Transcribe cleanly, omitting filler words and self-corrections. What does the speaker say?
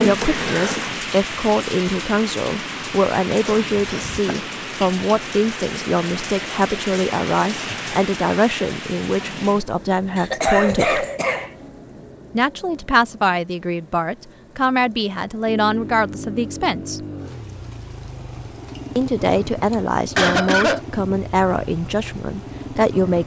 Your quickness, if called into counsel, will enable you to see from what instincts your mistakes habitually arise and the direction in which most of them have pointed. Naturally, to pacify the aggrieved Bart, Comrade B had to lay it on regardless of the expense. In today to analyze your most common error in judgment that you may